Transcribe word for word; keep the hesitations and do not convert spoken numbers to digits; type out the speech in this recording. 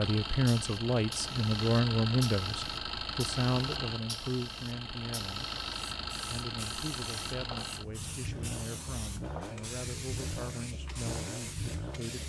by the appearance of lights in the drawing room windows, the sound of an improved grand piano, and an improvable cabinet voice issuing therefrom, and a rather overpowering smell of faded